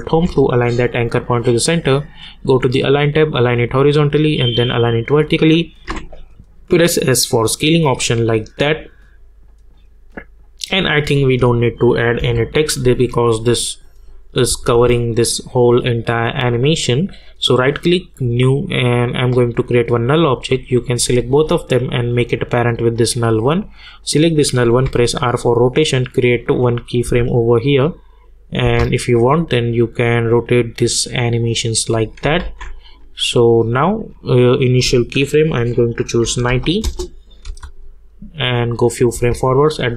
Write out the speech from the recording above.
home to align that anchor point to the center, go to the Align tab, align it horizontally and then align it vertically. Press S for scaling option like that. And I think we don't need to add any text there because this is covering this whole entire animation. So right click, new, and I'm going to create one null object. You can select both of them and make it a parent with this null one. Select this null one, press R for rotation, create one keyframe over here. And if you want, then you can rotate this animations like that. So now initial keyframe, I'm going to choose 90 and go few frames forwards. At